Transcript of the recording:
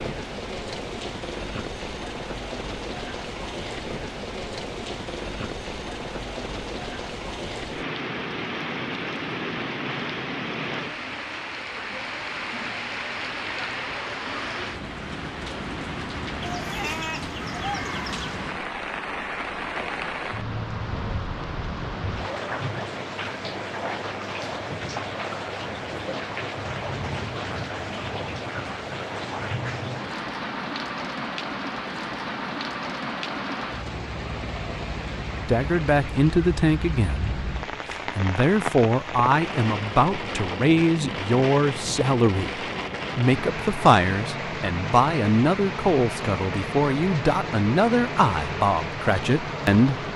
Staggered back into the tank again, and therefore I am about to raise your salary. Make up the fires and buy another coal scuttle before you dot another I, Bob Cratchit, and